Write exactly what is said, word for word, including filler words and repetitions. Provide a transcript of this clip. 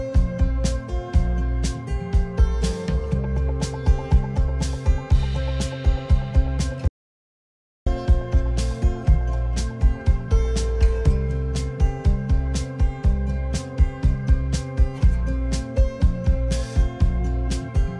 (no speech)